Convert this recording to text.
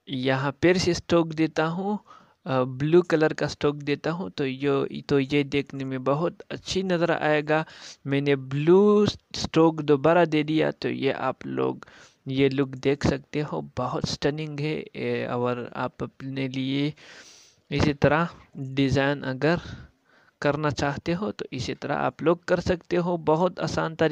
यहाँ फिर से स्ट्रोक देता हूँ, ब्लू कलर का स्ट्रोक देता हूँ तो ये देखने में बहुत अच्छी नज़र आएगा। मैंने ब्लू स्ट्रोक दोबारा दे दिया तो ये आप लोग ये लुक देख सकते हो, बहुत स्टनिंग है। और आप अपने लिए इसी तरह डिज़ाइन अगर करना चाहते हो तो इसी तरह आप लोग कर सकते हो, बहुत आसान तरीका।